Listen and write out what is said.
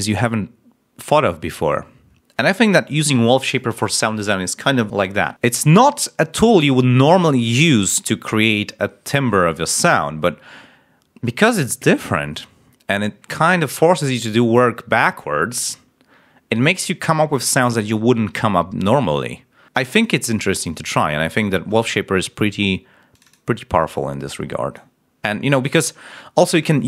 you haven't thought of before. And I think that using Wolfshaper for sound design is kind of like that. It's not a tool you would normally use to create a timbre of your sound, but because it's different and it kind of forces you to do work backwards, it makes you come up with sounds that you wouldn't come up normally. I think it's interesting to try, and I think that Wolfshaper is pretty powerful in this regard. And, because also you can